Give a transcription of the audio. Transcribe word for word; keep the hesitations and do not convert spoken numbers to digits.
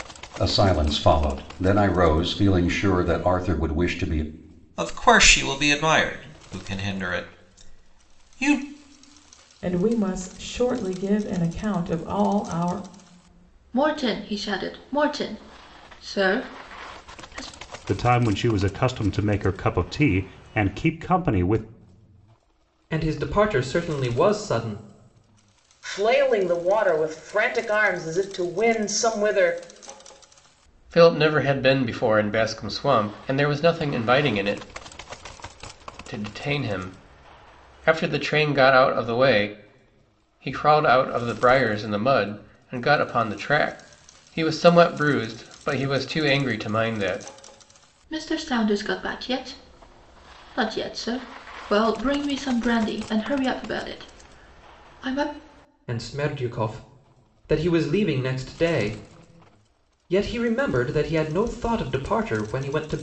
A silence followed. Then I rose, feeling sure that Arthur would wish to be... Of course she will be admired. Who can hinder it? You... And we must shortly give an account of all our... Morton, he shouted. Morton. Sir? The time when she was accustomed to make her cup of tea and keep company with... And his departure certainly was sudden. Flailing the water with frantic arms as if to win somewhither... Philip never had been before in Bascom Swamp, and there was nothing inviting in it to detain him. After the train got out of the way, he crawled out of the briars in the mud and got upon the track. He was somewhat bruised, but he was too angry to mind that. Mister Saunders got back yet? Not yet, sir. Well, bring me some brandy, and hurry up about it. I'm up... And Smerdukov, that he was leaving next day. Yet he remembered that he had no thought of departure when he went to